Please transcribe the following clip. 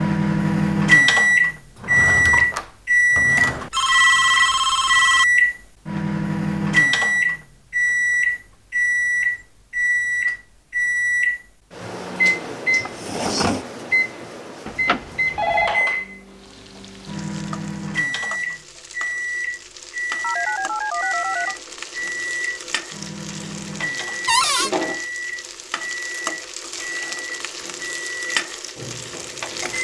(no speech)